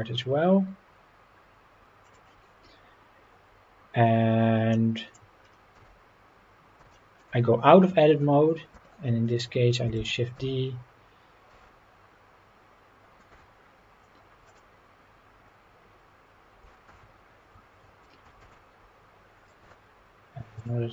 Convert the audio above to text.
as well. And I go out of edit mode, and in this case I do Shift D.